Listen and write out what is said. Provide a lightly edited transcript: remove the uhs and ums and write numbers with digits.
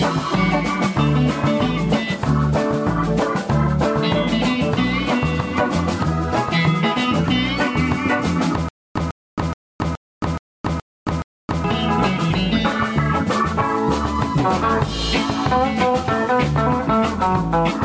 (no speech)